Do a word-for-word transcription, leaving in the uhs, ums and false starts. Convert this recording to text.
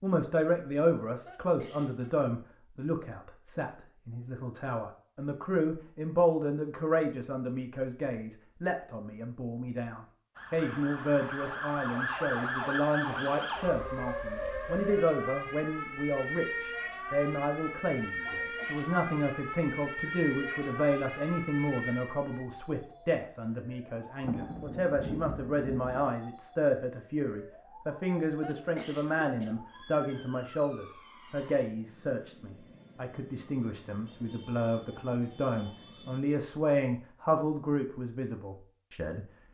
Almost directly over us, close under the dome, the lookout sat in his little tower, and the crew, emboldened and courageous under Meeko's gaze, leapt on me and bore me down. Occasional verdurous islands showed with the lines of white surf marking. When it is over, when we are rich, then I will claim you. There was nothing I could think of to do which would avail us anything more than a probable swift death under Meeko's anger. Whatever she must have read in my eyes, it stirred her to fury. Her fingers, with the strength of a man in them, dug into my shoulders. Her gaze searched me. I could distinguish them through the blur of the closed dome. Only a swaying, huddled group was visible. Shed.